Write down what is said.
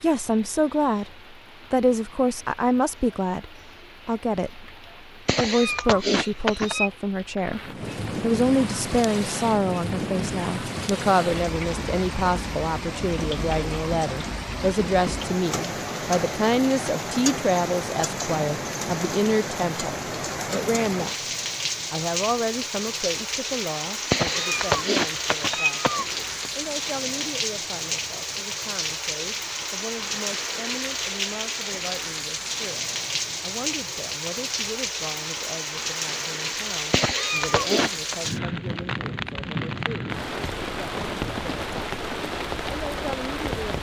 Yes, I'm so glad. That is, of course, I must be glad. I'll get it. Her voice broke as she pulled herself from her chair. There was only despairing sorrow on her face now. McCarver never missed any possible opportunity of writing a letter. It was addressed to me, by the kindness of T. Travels, Esquire, of the Inner Temple. It ran thus: I have already some acquaintance with the law, as the defendant and I shall immediately apply myself to the commentary of one of the most eminent and remarkable of our English schools. I wondered then whether she would have gone if Agnes had not been in town, and whether Agnes had some given to him or two.